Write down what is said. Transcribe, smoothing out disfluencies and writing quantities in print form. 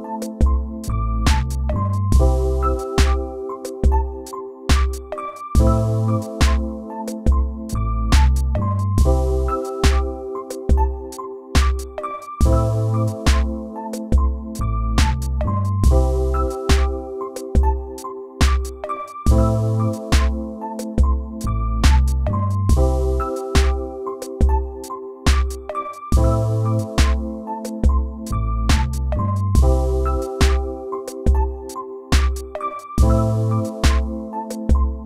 (no speech)